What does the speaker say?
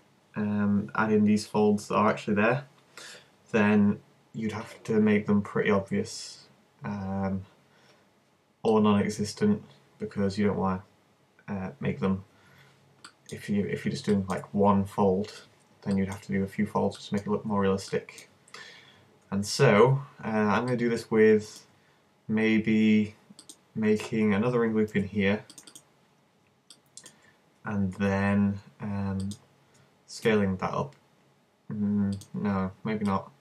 adding these folds that are actually there, then you'd have to make them pretty obvious or non-existent, because you don't want to make them, if you're just doing like one fold, then you'd have to do a few folds just to make it look more realistic. And so I'm going to do this with maybe making another ring loop in here, and then scaling that up. No, maybe not.